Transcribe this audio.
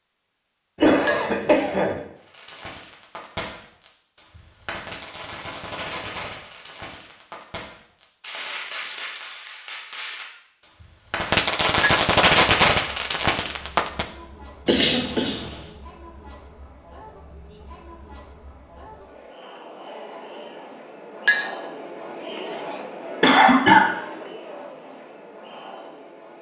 (no speech)